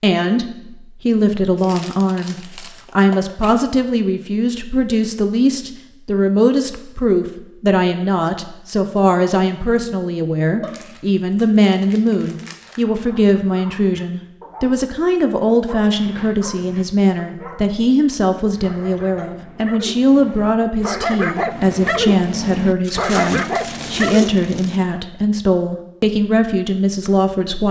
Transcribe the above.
And," he lifted a long arm, "I must positively refuse to produce the remotest proof that I am not, so far as I am personally aware, even the Man in the Moon. You will forgive my intrusion." There was a kind of old-fashioned courtesy in his manner that he himself was dimly aware of, and when Sheila brought up his tea, as if chance had heard his cry, she entered in hat and stole, taking refuge in Mrs. Lawford's